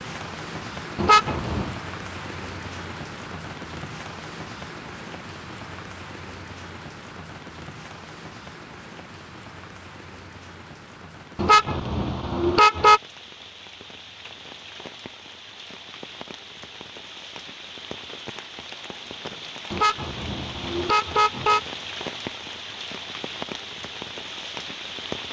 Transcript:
(no speech)